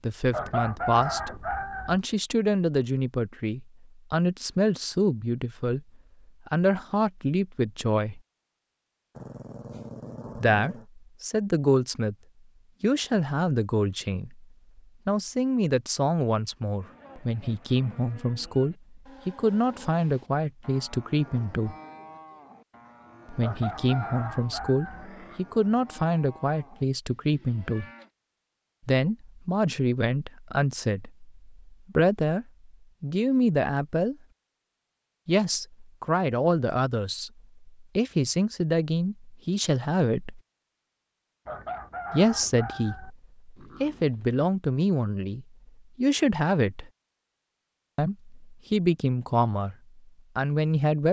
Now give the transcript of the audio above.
The 5th month passed, and she stood under the juniper tree, and it smelled so beautiful, and her heart leaped with joy. "There," said the goldsmith, "you shall have the gold chain. Now sing me that song once more." When he came home from school, he could not find a quiet place to creep into. Then Margery went and said, "Brother, give me the apple." "Yes," cried all the others. "If he sings it again, he shall have it." "Yes," said he, "if it belonged to me only, you should have it." He became calmer, and when he had